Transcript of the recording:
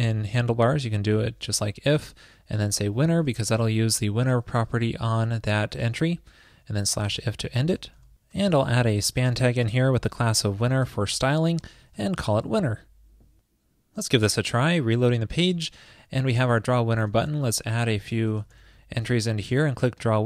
in handlebars, you can do it just like if, and then say winner, because that'll use the winner property on that entry, and then /if to end it. And I'll add a span tag in here with the class of winner for styling and call it winner. Let's give this a try, reloading the page, and we have our draw winner button. Let's add a few entries into here and click draw